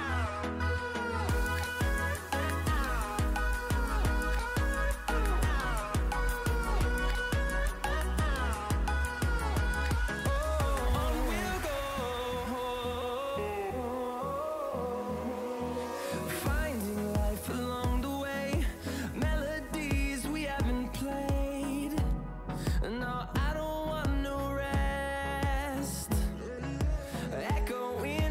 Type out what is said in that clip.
(no speech)